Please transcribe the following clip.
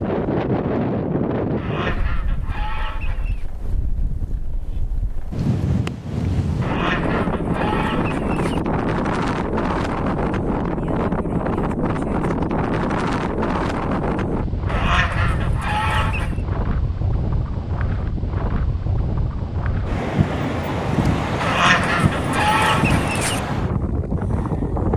(no speech)